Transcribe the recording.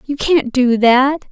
You can't do that.